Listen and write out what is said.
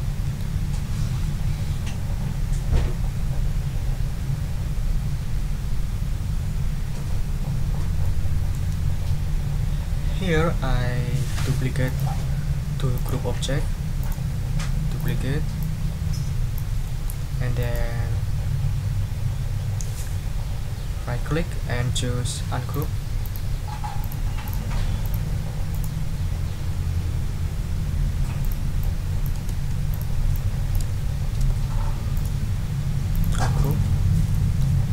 Here I duplicate to group object, duplicate, and then right click and choose ungroup.